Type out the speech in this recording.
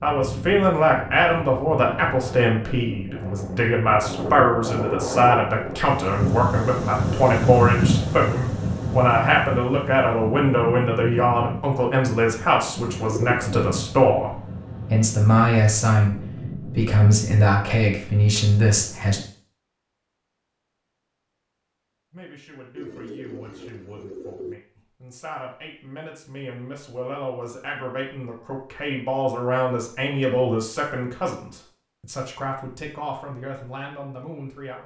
I was feeling like Adam before the apple stampede and was digging my spurs into the side of the counter and working with my 24-inch spoon when I happened to look out of the window into the yard of Uncle Emsley's house, which was next to the store. Hence the Maya sign becomes in the archaic Phoenician this has. Maybe she would do for you what she wouldn't for me. Inside of 8 minutes, me and Miss Willella was aggravating the croquet balls around as amiable as second cousins. And such craft would take off from the Earth and land on the moon 3 hours.